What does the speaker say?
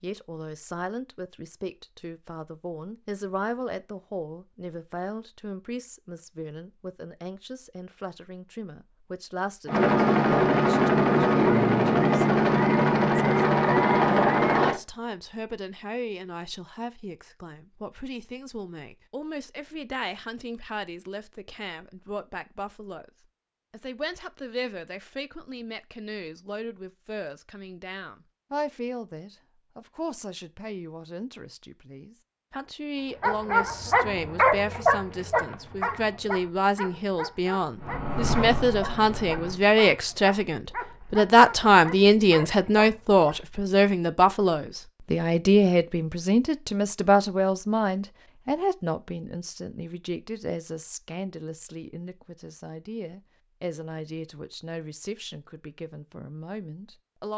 Yet, although silent with respect to Father Vaughan, his arrival at the Hall never failed to impress Miss Vernon with an anxious and fluttering tremor, which lasted until "Nice times Herbert and Harry and I shall have!" he exclaimed. "What pretty things we'll make!" Almost every day hunting parties left the camp and brought back buffaloes. As they went up the river they frequently met canoes loaded with furs coming down. "I feel that. Of course I should pay you what interest you please." Country along this stream was bare for some distance, with gradually rising hills beyond. This method of hunting was very extravagant, but at that time the Indians had no thought of preserving the buffaloes. The idea had been presented to Mr. Butterwell's mind, and had not been instantly rejected as a scandalously iniquitous idea, as an idea to which no reception could be given for a moment.